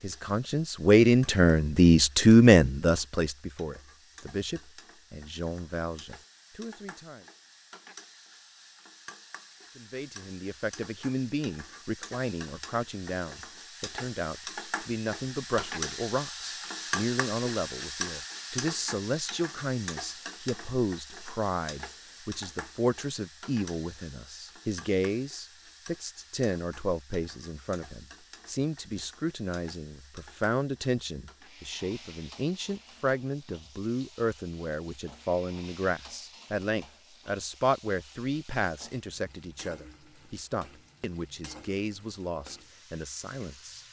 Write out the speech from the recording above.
His conscience weighed in turn these two men thus placed before it, the bishop and Jean Valjean. 2 or 3 times conveyed to him the effect of a human being reclining or crouching down, that turned out to be nothing but brushwood or rocks, nearly on a level with the earth. To this celestial kindness he opposed pride, which is the fortress of evil within us. His gaze, fixed 10 or 12 paces in front of him, seemed to be scrutinizing with profound attention the shape of an ancient fragment of blue earthenware which had fallen in the grass. At length, at a spot where 3 paths intersected each other, he stopped, in which his gaze was lost, and a silence